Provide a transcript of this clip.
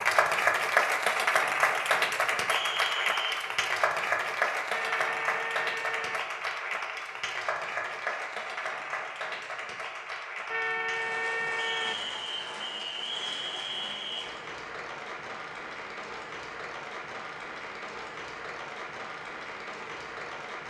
(no speech)